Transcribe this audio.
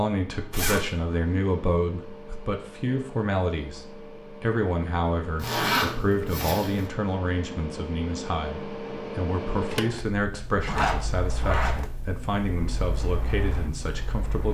colony took possession of their new abode with but few formalities. Everyone, however, approved of all the internal arrangements of Nina's Hive, and were profuse in their expressions of satisfaction at finding themselves located in such comfortable